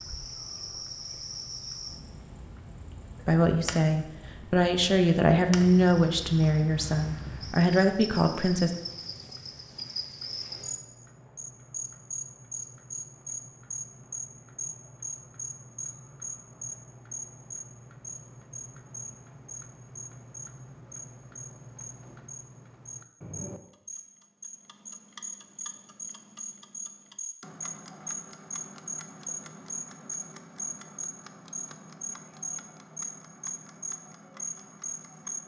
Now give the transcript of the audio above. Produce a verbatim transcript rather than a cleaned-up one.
by what you say, but I assure you that I have no wish to marry your son. I had rather be called Princess.